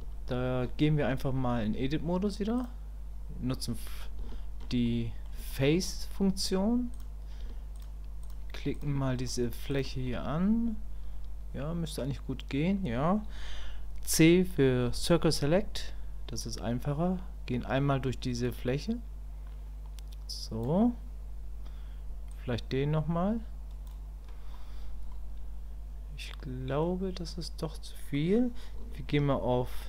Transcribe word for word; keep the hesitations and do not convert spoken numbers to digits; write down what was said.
Da gehen wir einfach mal in Edit-Modus wieder, nutzen die Face-Funktion, klicken mal diese Fläche hier an, ja, müsste eigentlich gut gehen, ja. C für Circle Select, das ist einfacher, gehen einmal durch diese Fläche, so, vielleicht den nochmal. Ich glaube, das ist doch zu viel. Wir gehen mal auf